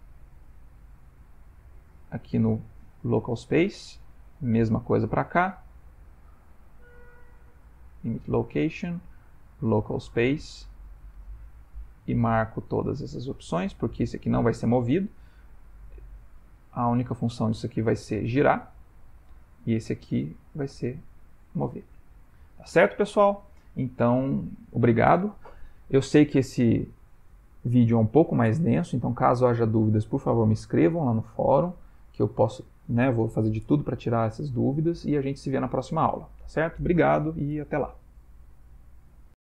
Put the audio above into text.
Aqui no local space, mesma coisa para cá. Limit location, local space. E marco todas essas opções, porque isso aqui não vai ser movido. A única função disso aqui vai ser girar. E esse aqui vai ser mover. Tá certo, pessoal? Então, obrigado. Eu sei que esse vídeo é um pouco mais denso, então caso haja dúvidas, por favor, me escrevam lá no fórum, que eu posso, vou fazer de tudo para tirar essas dúvidas, e a gente se vê na próxima aula, tá certo? Obrigado e até lá.